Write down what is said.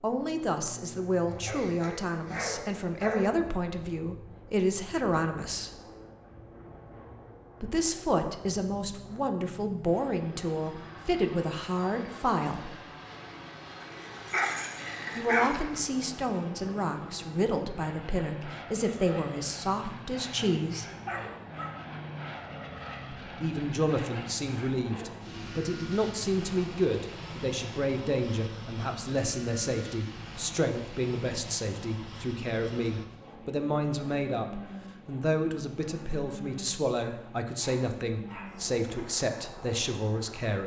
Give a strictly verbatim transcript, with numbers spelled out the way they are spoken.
Only thus is the will truly autonomous, and from every other point of view it is heteronomous. But this foot is a most wonderful boring tool, fitted with a hard file. You will often see stones and rocks riddled by the pinnock as if they were as soft as cheese. Even Jonathan seemed relieved, but it did not seem to me good that they should brave danger and perhaps lessen their safety, strength being the best safety, through care of me. But their minds were made up, and though it was a bitter pill for me to swallow, I could say nothing, save to accept their chivalrous care